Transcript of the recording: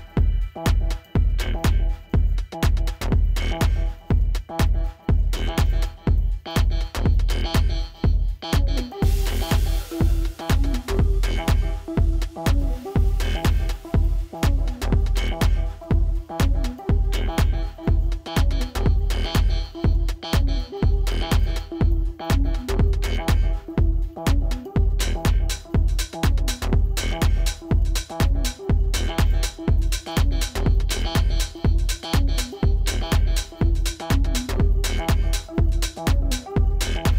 (no speech)